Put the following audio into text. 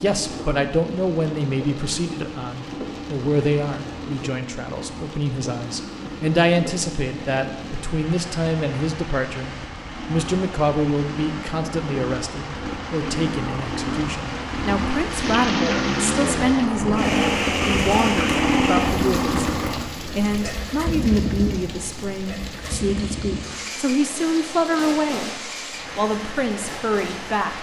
Yes, but I don't know when they may be proceeded on, or where they are, rejoined Traddles, opening his eyes. And I anticipate that, between this time and his departure, Mr. Micawber will be constantly arrested, or taken in execution. Now Prince Ratibor is still spending his life in wandering about the woods, and not even the beauty of the spring suited his grief, so he soon fluttered away, while the prince hurried back